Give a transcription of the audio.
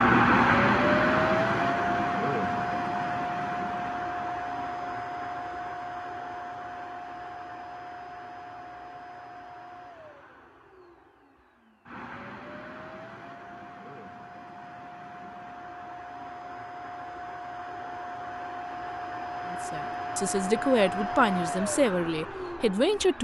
Success declared would punish them severely, had ventured